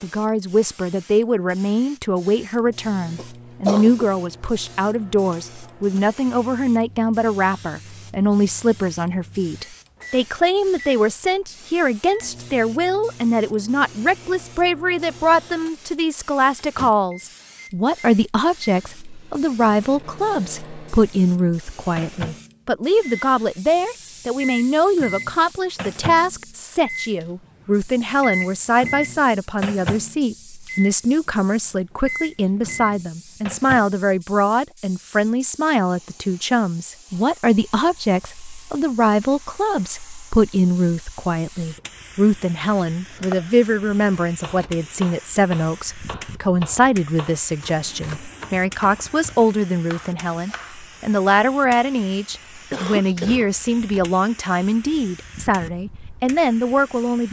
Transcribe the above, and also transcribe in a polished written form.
The guards whispered that they would remain to await her return, and the new girl was pushed out of doors with nothing over her nightgown but a wrapper and only slippers on her feet. They claim that they were sent here against their will and that it was not reckless bravery that brought them to these scholastic halls. What are the objects of the rival clubs? Put in Ruth quietly. But leave the goblet there, that we may know you have accomplished the task set you. Ruth and Helen were side by side upon the other seat, and this newcomer slid quickly in beside them and smiled a very broad and friendly smile at the two chums. What are the objects of the rival clubs? Put in Ruth quietly. Ruth and Helen, with a vivid remembrance of what they had seen at Sevenoaks, coincided with this suggestion. Mary Cox was older than Ruth and Helen, and the latter were at an age when a year seemed to be a long time indeed. Saturday, and then the work will only be